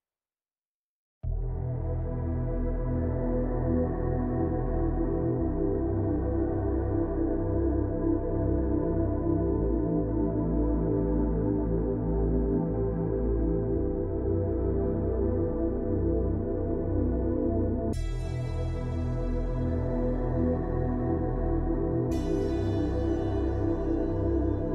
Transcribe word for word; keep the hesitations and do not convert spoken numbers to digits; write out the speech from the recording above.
(no speech)